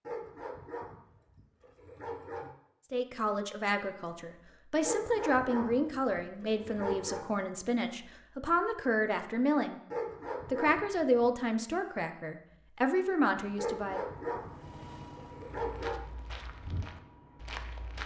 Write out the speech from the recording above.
State College of Agriculture. By simply dropping green coloring made from the leaves of corn and spinach upon the curd after milling. The crackers are the old-time store cracker every Vermonter used to buy.